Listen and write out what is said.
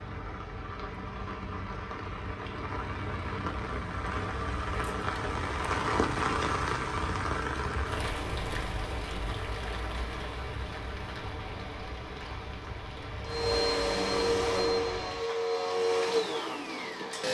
(no speech)